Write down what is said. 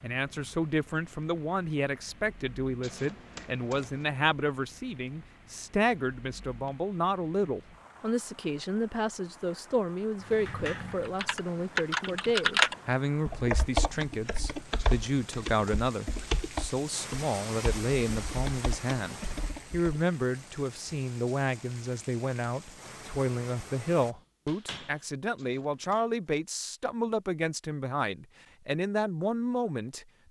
An answer so different from the one he had expected to elicit and was in the habit of receiving staggered Mr. Bumble not a little. On this occasion, the passage, though stormy, was very quick, for it lasted only 34 days. Having replaced these trinkets, the Jew took out another, so small that it lay in the palm of his hand. He remembered to have seen the wagons as they went out, toiling up the hill. Accidentally, while Charlie Bates stumbled up against him behind, and in that one moment,